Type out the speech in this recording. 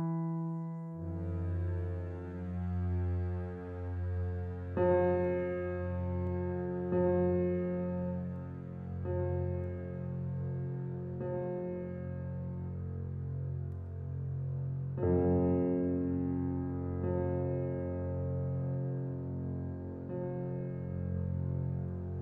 (no speech)